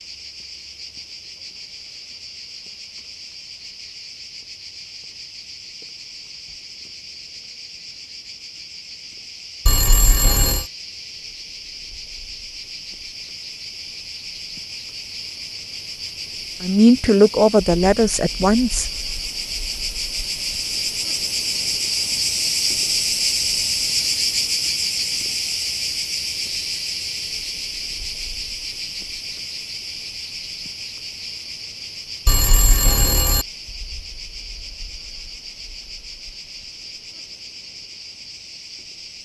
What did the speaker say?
I mean to look over the ladders at once.